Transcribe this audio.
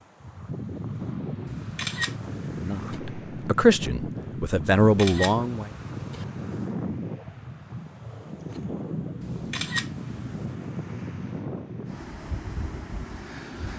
Not. A Christian with a venerable long white